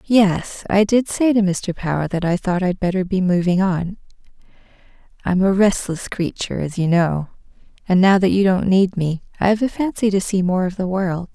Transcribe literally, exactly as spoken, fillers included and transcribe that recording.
Yes, I did say to Mister Power that I thought I'd better be moving on. I'm a restless creature, as you know, and now that you don't need me, I have a fancy to see more of the world.